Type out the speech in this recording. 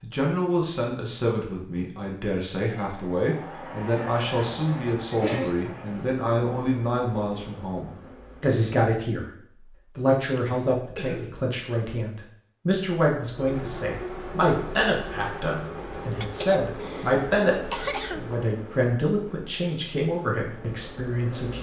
The general will send a servant with me, I dare say, half the way, and then I shall soon be at Salisbury, and then I am only 9 miles from home. Because he's got it here. The lecturer held up the tightly clenched right hand. Mr. Wegg was going to say, "My benefactor," and had said, "My when a grandiloquent change came over him, experience of